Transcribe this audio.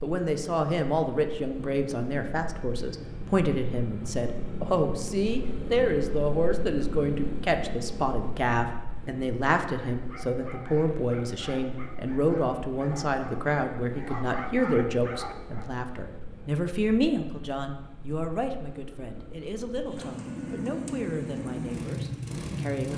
But when they saw him, all the rich young braves on their fast horses pointed at him and said, "Oh, see, there is the horse that is going to catch the spotted calf." And they laughed at him so that the poor boy was ashamed and rode off to one side of the crowd where he could not hear their jokes and laughter. "Never fear me, Uncle John. You are right, my good friend. It is a little tough, but no queerer than my neighbors." Carrying a